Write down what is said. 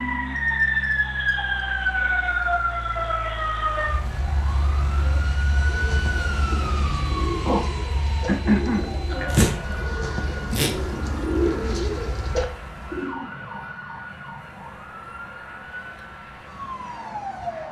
(no speech)